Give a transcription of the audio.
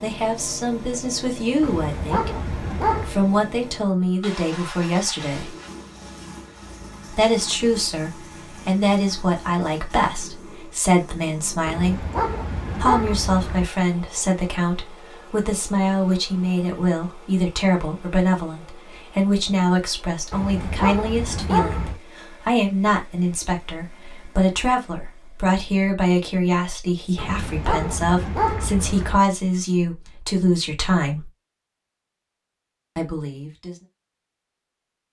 They have some business with you, I think, from what they told me the day before yesterday. That is true, sir, and that is what I like best, said the man, smiling. Calm yourself, my friend, said the Count, with a smile which he made at will, either terrible or benevolent, and which now expressed only the kindliest feeling. I am not an inspector, but a traveller, brought here by a curiosity he half repents of, since he causes you to lose your time. I believe, does not